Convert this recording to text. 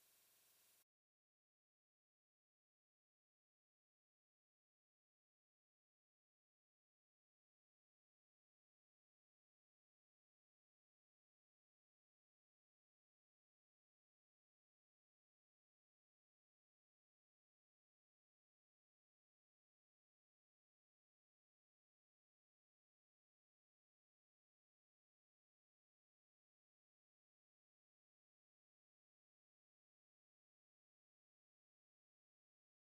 (no speech)